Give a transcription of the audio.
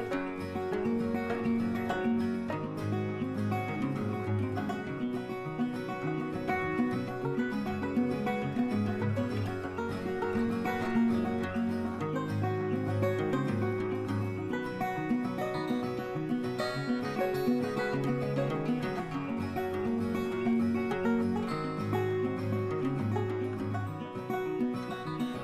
(no speech)